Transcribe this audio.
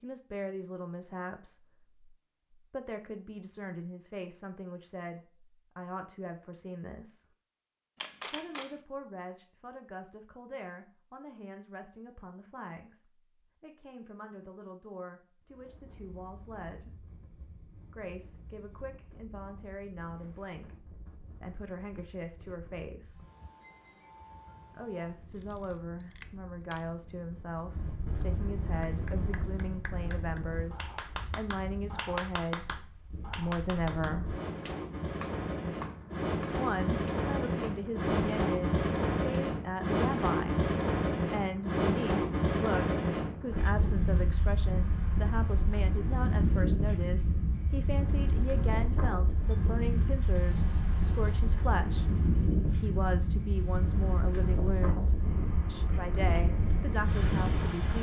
He must bear these little mishaps. But there could be discerned in his face something which said, I ought to have foreseen this. Suddenly the poor wretch felt a gust of cold air on the hands resting upon the flags. It came from under the little door to which the 2 walls led. Grace gave a quick, involuntary nod and blink, and put her handkerchief to her face. Oh yes, 'tis all over, murmured Giles to himself, shaking his head over the glooming plain of embers, and lining his forehead more than ever. One, by listening to his companion, gazed at the rabbi, and beneath the look, whose absence of expression the hapless man did not at first notice, he fancied he again felt the burning pincers scorch his flesh. He was to be once more a living wound. By day, the doctor's house could be seen